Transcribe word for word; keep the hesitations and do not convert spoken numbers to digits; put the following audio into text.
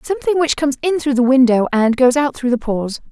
something which comes in through the window and goes out through the pores.